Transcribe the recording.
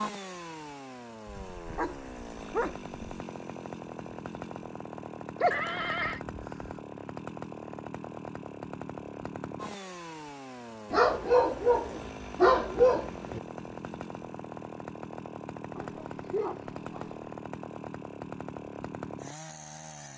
(no speech)